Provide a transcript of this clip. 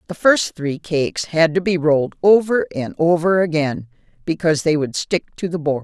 The first 3 cakes had to be rolled over and over again because they would stick to the board.